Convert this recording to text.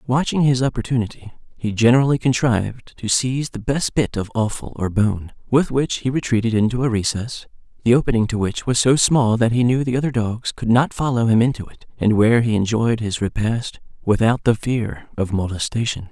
Watching his opportunity, he generally contrived to seize the best bit of offal or bone, with which he retreated into a recess, the opening to which was so small that he knew the other dogs could not follow him into it, and where he enjoyed his repast without the fear of molestation.